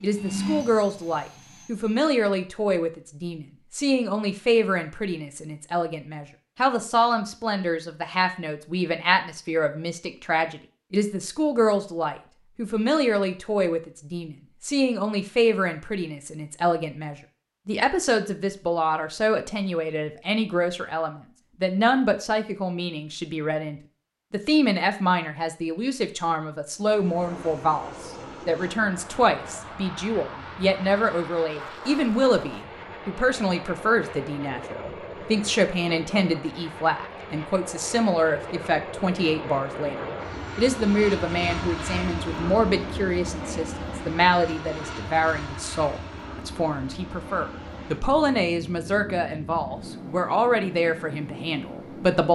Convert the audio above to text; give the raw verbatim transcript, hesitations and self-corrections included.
It is the schoolgirl's delight, who familiarly toy with its demon, seeing only favor and prettiness in its elegant measure. How the solemn splendors of the half-notes weave an atmosphere of mystic tragedy. It is the schoolgirl's delight, who familiarly toy with its demon, seeing only favor and prettiness in its elegant measure. The episodes of this ballade are so attenuated of any grosser elements that none but psychical meanings should be read into. The theme in F minor has the elusive charm of a slow, mournful valse that returns twice, bejeweled, yet never overlaid. Even Willoughby, who personally prefers the D natural, thinks Chopin intended the E flat, and quotes a similar effect twenty-eight bars later. It is the mood of a man who examines with morbid, curious insistence the malady that is devouring his soul. Its forms he preferred. The Polonaise, mazurka, and valse were already there for him to handle, but the